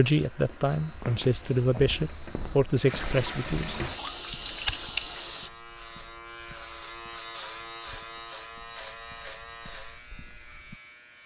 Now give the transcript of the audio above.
at that time consisted of a bishop, 4 to 6 presbyters.